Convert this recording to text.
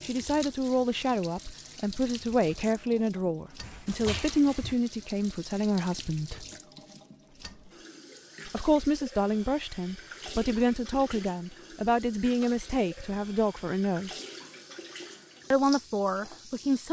She decided to roll the shadow up and put it away carefully in a drawer, until a fitting opportunity came for telling her husband. Of course Mrs. Darling brushed him, but he began to talk again about its being a mistake to have a dog for a nurse. On the floor, looking so